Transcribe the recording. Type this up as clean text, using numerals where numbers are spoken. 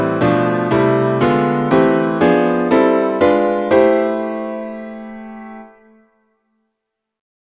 (no speech)